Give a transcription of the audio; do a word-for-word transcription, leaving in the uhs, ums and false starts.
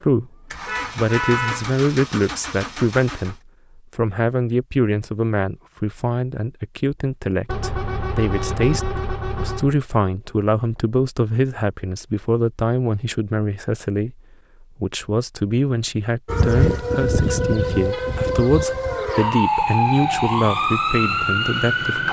True, but it is his very good looks that prevent him from having the appearance of a man of refined and acute intellect. David's taste was too refined to allow him to boast of his happiness before the time when he should marry Cecily, which was to be when she had turned her sixteenth year. Afterwards, the deep and mutual love repaid him the debt of